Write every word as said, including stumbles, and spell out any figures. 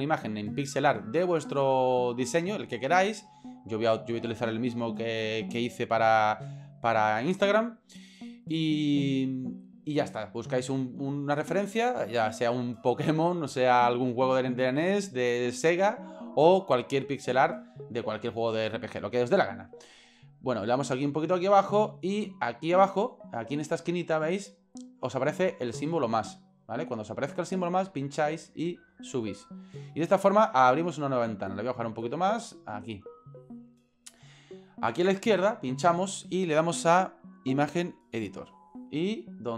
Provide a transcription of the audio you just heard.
imagen en pixel art de vuestro diseño, el que queráis. Yo voy a, yo voy a utilizar el mismo que, que hice para, para Instagram. Y, y ya está, buscáis un, una referencia, ya sea un Pokémon, o sea algún juego de, de N E S, de Sega, o cualquier pixel art de cualquier juego de R P G, lo que os dé la gana. Bueno, le damos aquí un poquito aquí abajo, y aquí abajo, aquí en esta esquinita, ¿veis? Os aparece el símbolo más, ¿vale? Cuando os aparezca el símbolo más, pincháis y subís. Y de esta forma abrimos una nueva ventana. Le voy a bajar un poquito más, aquí. Aquí a la izquierda pinchamos y le damos a imagen editor. Y donde